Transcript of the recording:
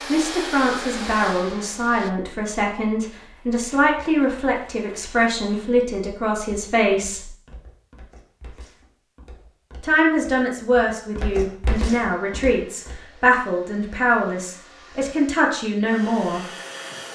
Mr. Francis Barold was silent for a second, and a slightly reflective expression flitted across his face. Time has done its worst with you, and now retreats, baffled and powerless. It can touch you no more.